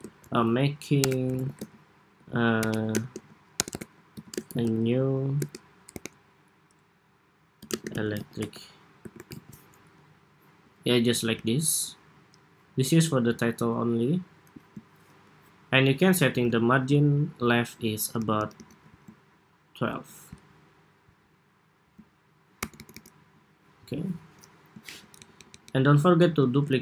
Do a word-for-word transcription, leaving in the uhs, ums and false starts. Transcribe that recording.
uh, making uh, a new electric. Yeah, just like this. This is for the title only, and you can setting the margin left is about twelve. Okay, and don't forget to duplicate